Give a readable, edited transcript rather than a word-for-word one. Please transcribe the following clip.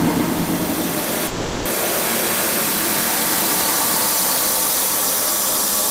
(no speech)